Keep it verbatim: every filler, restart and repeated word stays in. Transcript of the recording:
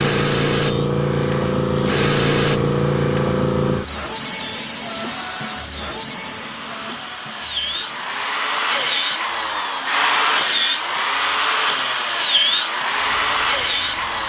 (no speech)